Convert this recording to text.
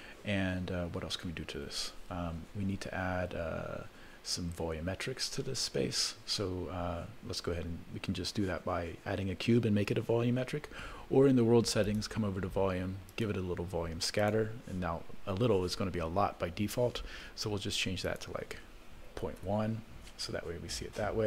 And what else can we do to this? We need to add some volumetrics to this space. So let's go ahead and we can just do that by adding a cube and make it a volumetric, or in the world settings, come over to volume, give it a little volume scatter, and now a little is going to be a lot by default, so we'll just change that to like 0.1, so that way we see it that way.